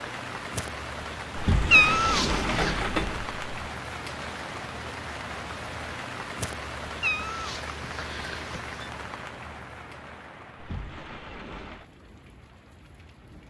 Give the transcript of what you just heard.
(no speech)